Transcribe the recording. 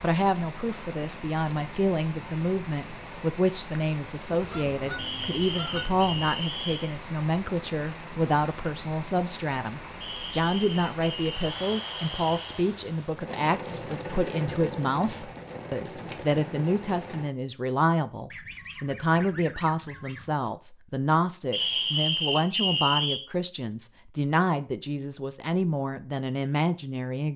but I have no proof for this beyond my feeling that the movement with which the name is associated could even for Paul not have taken its nomenclature without a personal substratum. John did not write the epistles, and Paul's speech in the book of Acts was put into his mouth. That if the New Testament is reliable, in the time of the apostles themselves, the Gnostics, an influential body of Christians, denied that Jesus was any more than an imaginary